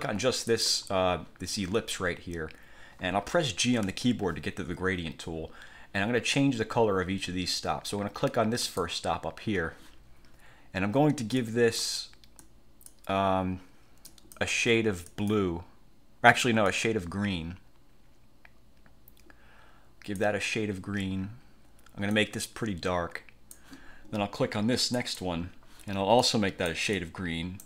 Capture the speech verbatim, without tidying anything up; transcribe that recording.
on just this uh, this ellipse right here, and I'll press G on the keyboard to get to the gradient tool, and I'm going to change the color of each of these stops. So I'm going to click on this first stop up here, and I'm going to give this um, a shade of blue, or actually no, a shade of green. Give that a shade of green. I'm going to make this pretty dark. Then I'll click on this next one, and I'll also make that a shade of green.